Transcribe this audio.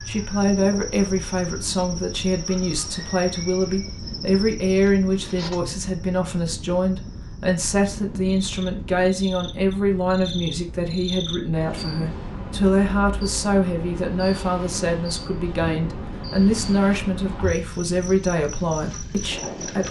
She played over every favourite song that she had been used to play to Willoughby, every air in which their voices had been oftenest joined, and sat at the instrument gazing on every line of music that he had written out for her, till her heart was so heavy that no farther sadness could be gained, and this nourishment of grief was every day applied, which at